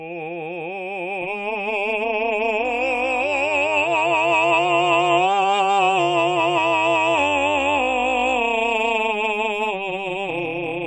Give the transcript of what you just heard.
(no speech)